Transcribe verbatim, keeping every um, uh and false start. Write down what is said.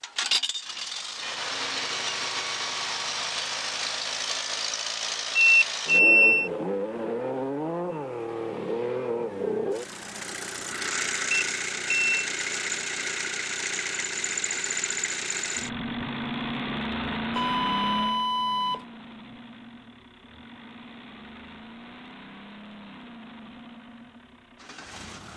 (no speech)